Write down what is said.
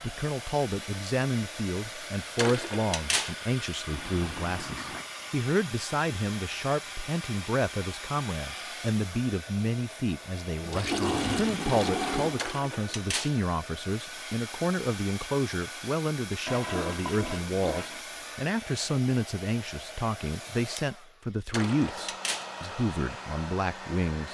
Colonel Talbot examined the field and forest long and anxiously through his glasses. He heard beside him the sharp, panting breath of his comrade and the beat of many feet as they rushed on. Colonel Talbot called a conference of the senior officers in a corner of the enclosure well under the shelter of the earthen walls, and after some minutes of anxious talking, they sent for the 3 youths, hovered on black wings